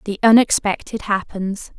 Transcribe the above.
The unexpected happens.